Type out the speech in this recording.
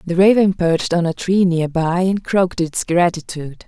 The raven perched on a tree nearby and croaked its gratitude.